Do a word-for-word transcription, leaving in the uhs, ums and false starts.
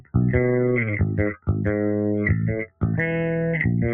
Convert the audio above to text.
(no speech)